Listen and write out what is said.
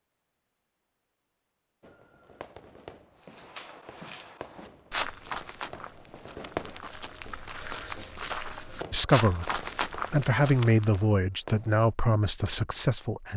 Discoverer, and for having made the voyage that now promised a successful end.